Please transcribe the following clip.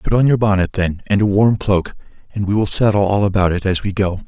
Put on your bonnet, then, and a warm cloak, and we will settle all about it as we go.